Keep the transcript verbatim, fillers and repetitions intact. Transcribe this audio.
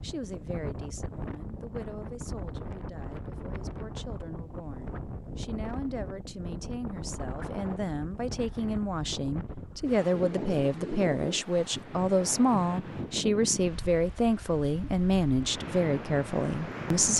She was a very decent woman, the widow of a soldier who died before his poor children were born. She now endeavored to maintain herself and them by taking in washing, together with the pay of the parish, which, although small, she received very thankfully and managed very carefully. Missus